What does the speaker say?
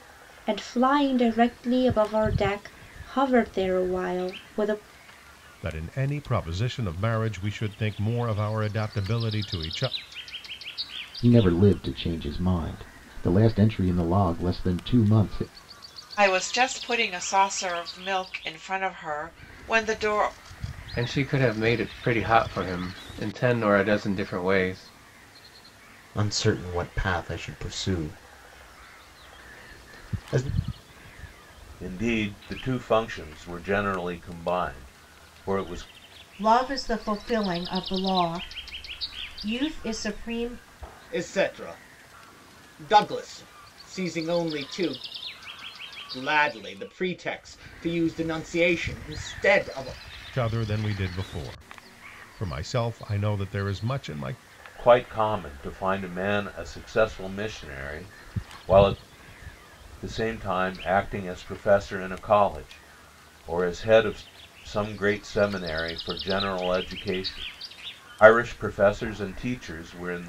and flying directly above our deck, hovered there a while with a that in any proposition of marriage we should think more of our adaptability to each other. He never lived to change his mind. The last entry in the log, less than 2 months. I was just putting a saucer of milk in front of her when the door... And she could have made it pretty hot for him in 10 or a dozen different ways. Uncertain what path I should pursue. Indeed, the two functions were generally combined, for it was... Love is the fulfilling of the law. Youth is supreme, etc. Douglas, seizing only too gladly the pretext to use denunciation instead of each other than we did before. For myself, I know that there is much in my... Quite common to find a man a successful missionary, while at the same time acting as professor in a college, or as head of some great seminary for general education. Irish professors and teachers were in